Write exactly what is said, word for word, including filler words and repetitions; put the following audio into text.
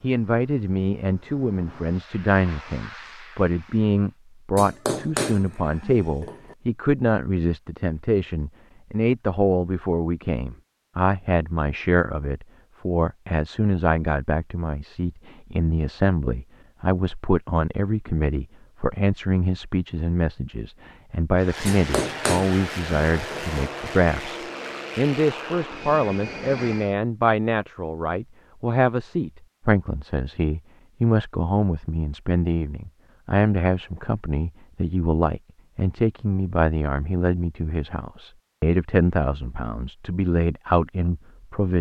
He invited me and two women friends to dine with him, but it being brought too soon upon table, he could not resist the temptation, and ate the whole before we came. I had my share of it, for as soon as I got back to my seat in the assembly, I was put on every committee for answering his speeches and messages, and by the committee always desired to make the drafts. In this first Parliament every man, by natural right, will have a seat. Franklin, says he, you must go home with me and spend the evening. I am to have some company that you will like. And taking me by the arm, he led me to his house. Aid of ten thousand pounds to be laid out in provision.